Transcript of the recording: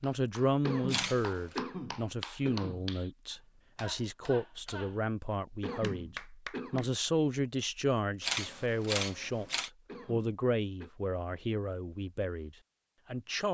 Not a drum was heard, not a funeral note. As his corpse to the rampart we hurried, not a soldier discharged his farewell shot O'er the grave where our hero we buried. And